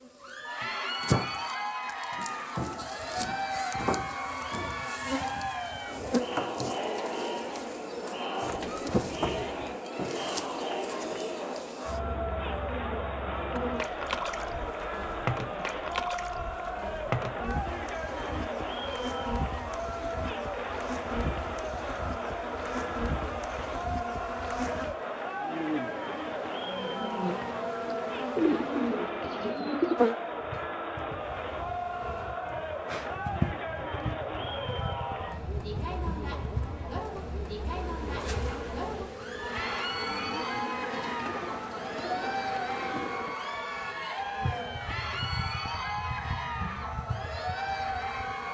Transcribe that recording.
(no speech)